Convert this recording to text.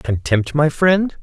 Contempt, my friend?